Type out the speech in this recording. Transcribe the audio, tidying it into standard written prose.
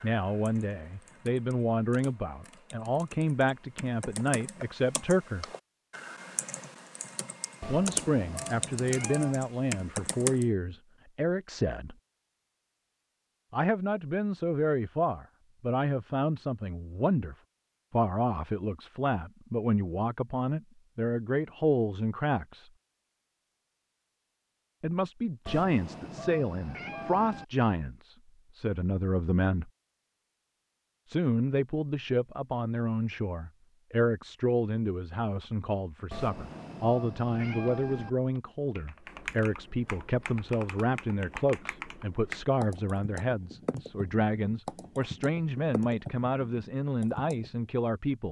Now, one day, they had been wandering about, and all came back to camp at night except Turker. One spring, after they had been in that land for 4 years, Eric said, "I have not been so very far, but I have found something wonderful. Far off it looks flat, but when you walk upon it, there are great holes and cracks. It must be giants that sail in it, frost giants," said another of the men. Soon they pulled the ship up on their own shore. Eric strolled into his house and called for supper. All the time the weather was growing colder. Eric's people kept themselves wrapped in their cloaks and put scarves around their heads, or dragons or strange men might come out of this inland ice and kill our people.